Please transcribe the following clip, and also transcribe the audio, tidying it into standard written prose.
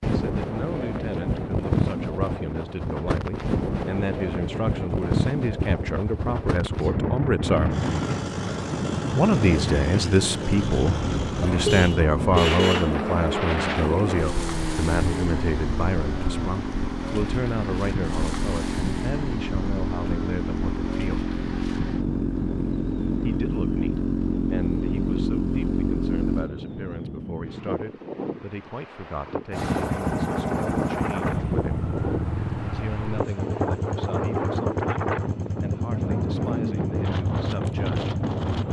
said that no lieutenant could look such a ruffian as did Golightly, and that his instructions were to send his capture under proper escort to Amritsar. One of these days, this people understand they are far lower than the class whence Derozio, the man who imitated Byron, has sprung, will turn out a writer or a poet, and then we shall know how they live and what they feel. He did look neat, and he was so deeply concerned about his appearance before he started that he quite forgot to take a small chain with him. Hearing nothing of the collector's son for some time, and heartily despising the stuffed judge.